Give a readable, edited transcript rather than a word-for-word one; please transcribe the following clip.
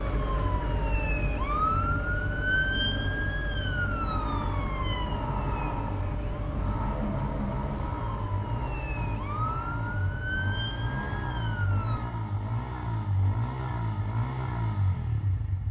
(no speech)